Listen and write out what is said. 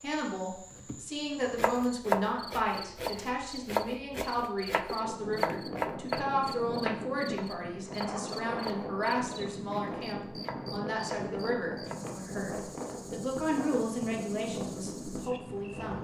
Hannibal, seeing that the Romans would not fight, detached his Numidian cavalry across the river to cut off the Roman foraging parties and to surround and harass their smaller camp on that side of the river. The book on rules and regulations was hopefully found.